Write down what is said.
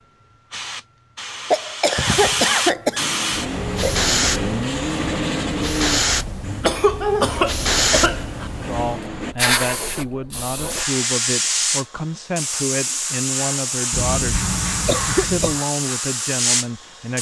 And that she would not approve of it or consent to it in one of her daughters to sit alone with a gentleman in a